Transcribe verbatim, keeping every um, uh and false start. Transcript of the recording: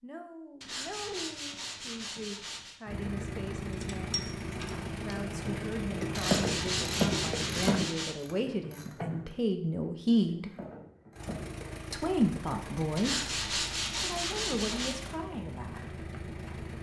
No, no, he shrieked, hiding his face in his hands. Crowds who heard him crying the grandeur that awaited him and paid no heed. Twain thought the boy, but I wonder what he is crying about.